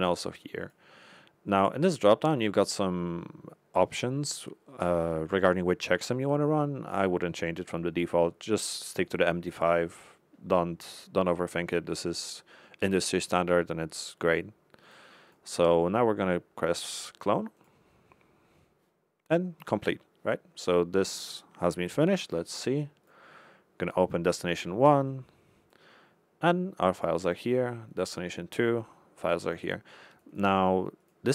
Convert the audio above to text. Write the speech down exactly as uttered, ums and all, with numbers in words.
and also here. Now, in this dropdown, you've got some options uh, regarding which checksum you want to run. I wouldn't change it from the default. Just stick to the M D five. Don't don't overthink it. This is industry standard and it's great. So now we're going to press clone and complete, right? So this has been finished. Let's see. I'm going to open destination one and our files are here. Destination two, files are here. Now,